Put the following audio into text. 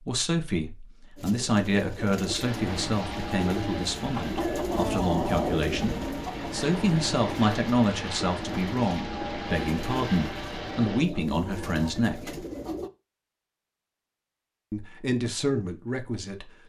or Sophie, and this idea occurred as Sophie herself became a little despondent after long calculation. Sophie herself might acknowledge herself to be wrong, begging pardon, and weeping on her friend's neck. In discernment requisite